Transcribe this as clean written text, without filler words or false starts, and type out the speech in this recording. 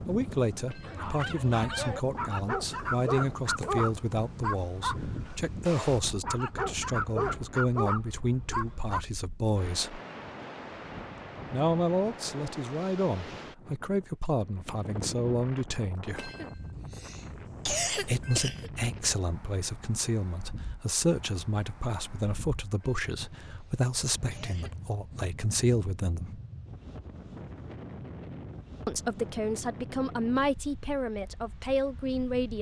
A week later, a party of knights and court gallants, riding across the fields without the walls, checked their horses to look at a struggle which was going on between two parties of boys. "Now, my lords, let us ride on. I crave your pardon for having so long detained you." It was an excellent place of concealment, as searchers might have passed within a foot of the bushes without suspecting that aught lay concealed within them. Of the cones had become a mighty pyramid of pale green radiance.